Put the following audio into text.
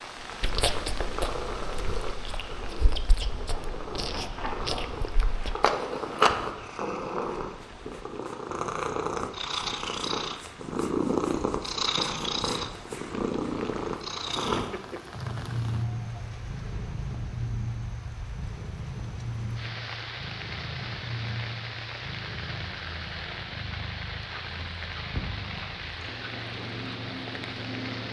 (no speech)